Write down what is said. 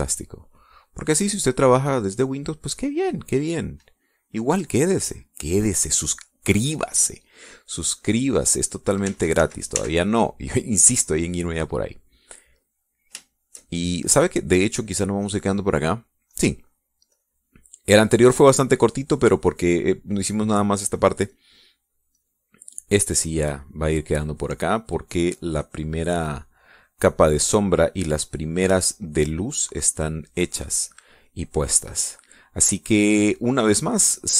fantástico. Porque así, si usted trabaja desde Windows, pues qué bien, qué bien. Igual quédese, suscríbase. Es totalmente gratis, todavía no. Yo insisto en irme ya por ahí. Y ¿sabe qué? De hecho, quizá nos vamos a ir quedando por acá. Sí. El anterior fue bastante cortito, pero porque no hicimos nada más esta parte. Este sí ya va a ir quedando por acá, porque la primera capa de sombra y las primeras de luz están hechas y puestas. Así que una vez más,